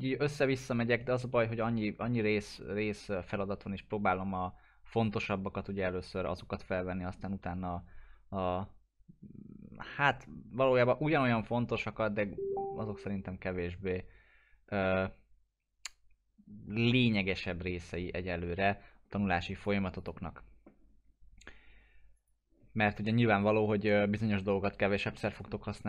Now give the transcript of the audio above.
így össze-vissza megyek, de az a baj, hogy annyi rész feladat van, és próbálom a fontosabbakat ugye először azokat felvenni, aztán utána hát valójában ugyanolyan fontosakat, de azok szerintem kevésbé lényegesebb részei egyelőre a tanulási folyamatotoknak. Mert ugye nyilvánvaló, hogy bizonyos dolgokat kevésebbszer fogtok használni,